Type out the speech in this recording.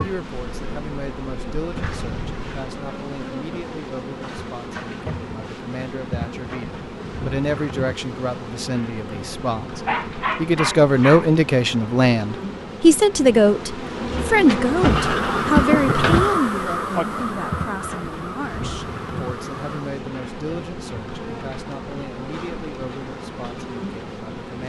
He reports that having made the most diligent search, it passed not only immediately over the spots indicated by the commander of the Atrovita, but in every direction throughout the vicinity of these spots. He could discover no indication of land. He said to the goat, "Friend goat, how very pale you look when you think about crossing the marsh." He reports that having made the most diligent search, he passed not only immediately over the spots indicated by the commander